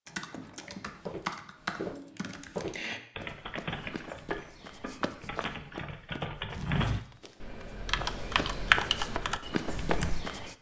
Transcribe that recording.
(no speech)